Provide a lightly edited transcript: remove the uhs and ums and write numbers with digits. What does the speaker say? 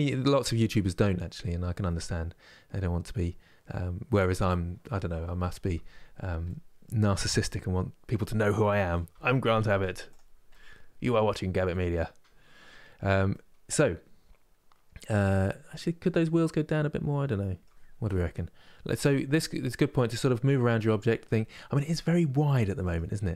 Lots of YouTubers don't actually, and I can understand they don't want to be. Whereas I don't know, I must be narcissistic and want people to know who I am. I'm Grant Abbott. You are watching Gabbett Media. Actually, could those wheels go down a bit more? I don't know. What do we reckon? So this is a good point to sort of move around your object thing. I mean, it's very wide at the moment, isn't it?